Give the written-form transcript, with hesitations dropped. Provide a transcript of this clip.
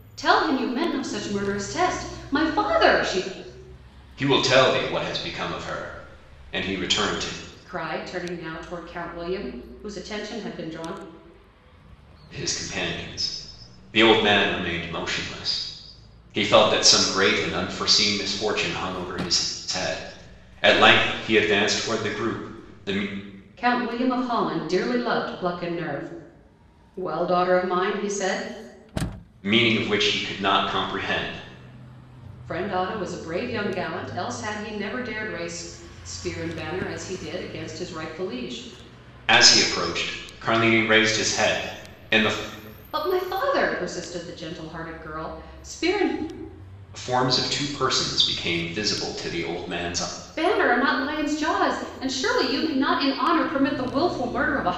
Tell him you meant no such murderous test. My father, He will tell thee what has become of her. And he returned to... cried, turning now toward Count William, whose attention had been drawn. His companions. The old man remained motionless. He felt that some great and unforeseen misfortune hung over his head. At length he advanced toward the group. Count William of Holland dearly loved pluck and nerve. Well, daughter of mine, he said. Meaning of which he could not comprehend. Friend Otto was a brave young gallant, else had he never dared race spear and banner as he did against his rightful liege. As he approached, Carlini raised his head, and But my father, persisted the gentle-hearted girl, spear and... Forms of two persons became visible to the old man's eye. Banner are not lion's jaws, and surely you may not in honor permit the willful murder of a